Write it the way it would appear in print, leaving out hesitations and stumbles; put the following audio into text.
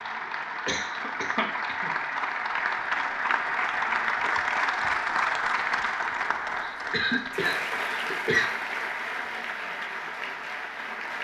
(no speech)